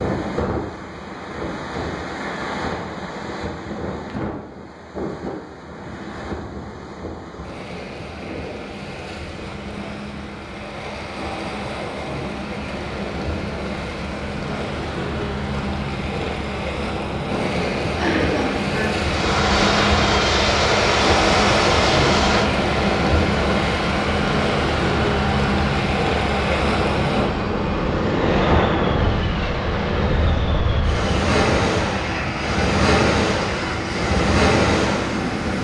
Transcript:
(no speech)